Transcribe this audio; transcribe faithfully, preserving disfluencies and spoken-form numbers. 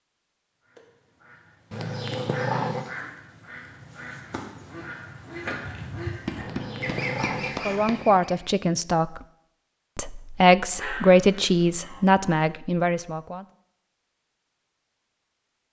For one quart of chicken stock, eggs, grated cheese, nutmeg in very small quantity.